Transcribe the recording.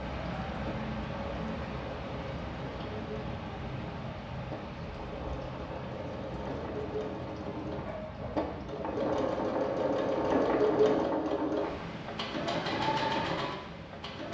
(no speech)